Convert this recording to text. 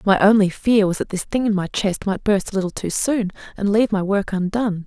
My only fear was that this thing in my chest might burst a little too soon and leave my work undone.